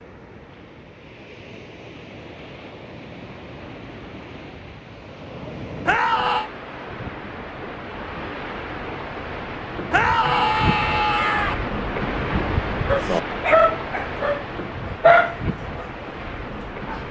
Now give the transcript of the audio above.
(no speech)